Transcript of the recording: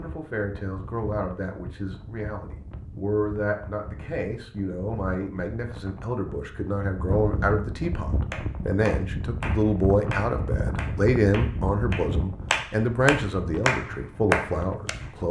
wonderful fairy tales grow out of that which is reality. Were that not the case, you know, my magnificent elderbush could not have grown out of the teapot. And then she took the little boy out of bed, laid him on her bosom, and the branches of the elder tree, full of flowers,